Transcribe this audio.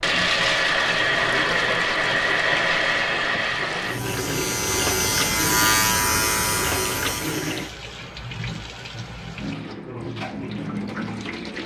(no speech)